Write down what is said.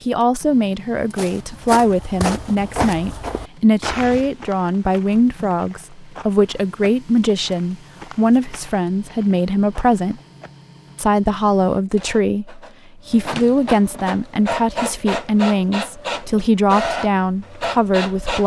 He also made her agree to fly with him next night in a chariot drawn by winged frogs, of which a great magician, one of his friends, had made him a present. Inside the hollow of the tree, he flew against them and cut his feet and wings till he dropped down, covered with blood.